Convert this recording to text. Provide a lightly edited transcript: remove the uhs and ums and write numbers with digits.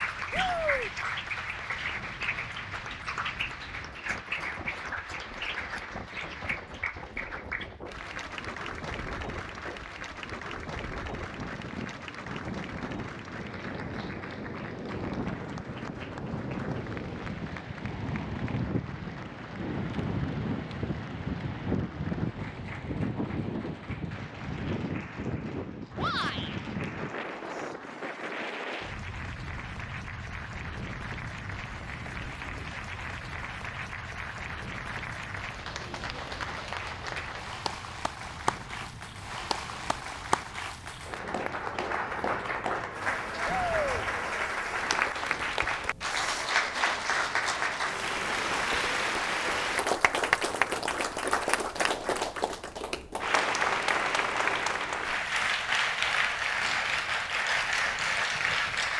(no speech)